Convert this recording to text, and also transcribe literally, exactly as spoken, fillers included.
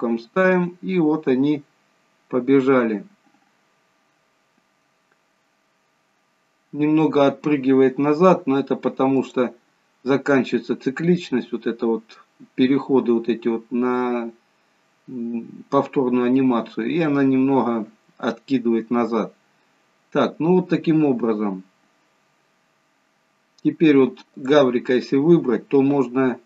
ставим, и вот они побежали. Немного отпрыгивает назад, но это потому что заканчивается цикличность, вот это вот переходы вот эти вот на повторную анимацию, и она немного откидывает назад. Так, ну вот таким образом. Теперь вот гаврика если выбрать, то можно